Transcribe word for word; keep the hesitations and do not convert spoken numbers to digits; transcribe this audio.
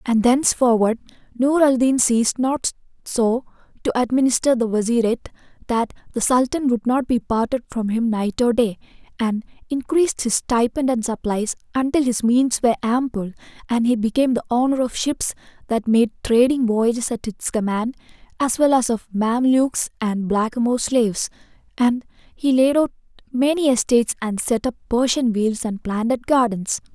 And thenceforward Nur al-Din ceased not so to administer the Wazirate that the Sultan would not be parted from him night or day, and increased his stipend and supplies until his means were ample, and he became the owner of ships that made trading voyages at its command, as well as of Mamluks and blackamoor slaves. And he laid out many estates and set up Persian wheels and planted gardens.